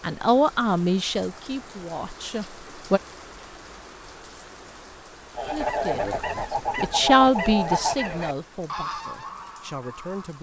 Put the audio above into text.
and our army shall keep watch. When lifted, it shall be the signal for battle. Shall return to